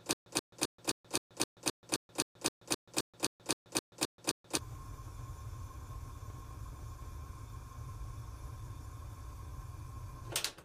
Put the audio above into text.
(no speech)